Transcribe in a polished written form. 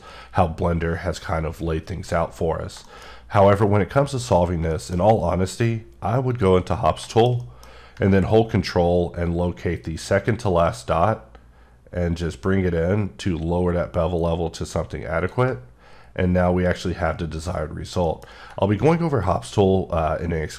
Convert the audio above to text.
how Blender has kind of laid things out for us. However, when it comes to solving this, in all honesty, I would go into Hops tool and then hold Control and locate the second to last dot and just bring it in to lower that bevel level to something adequate. And now we actually have the desired result. I'll be going over Hops tool in an